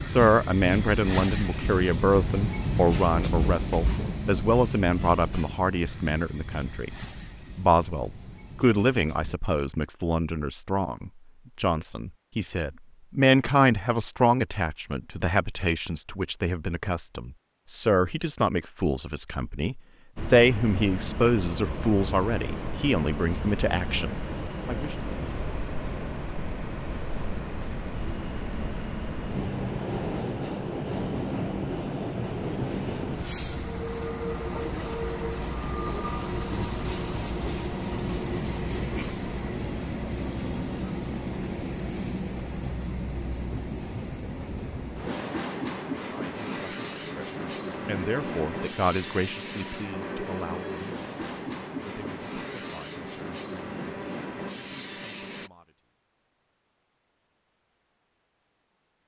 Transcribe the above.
Sir, a man bred in London will carry a burthen, or run, or wrestle, as well as a man brought up in the hardiest manner in the country. Boswell. Good living, I suppose, makes the Londoners strong. Johnson. He said, mankind have a strong attachment to the habitations to which they have been accustomed. Sir, he does not make fools of his company. They whom he exposes are fools already. He only brings them into action. I wish and therefore that God is graciously pleased to allow